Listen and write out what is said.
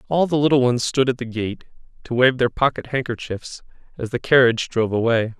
All the little ones stood at the gate to wave their pocket handkerchiefs as the carriage drove away.